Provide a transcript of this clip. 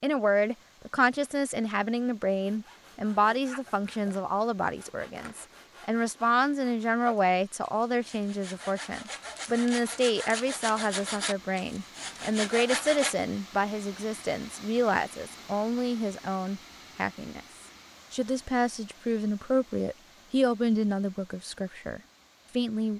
In a word, the consciousness inhabiting the brain embodies the functions of all the body's organs and responds in a general way to all their changes of fortune. But in the state, every cell has a separate brain, and the greatest citizen, by his existence, realizes only his own happiness. Should this passage prove inappropriate, he opened another book of scripture, faintly